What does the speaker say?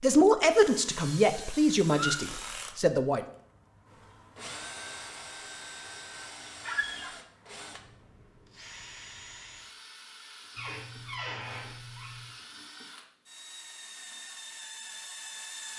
There's more evidence to come yet, please your majesty, said the white.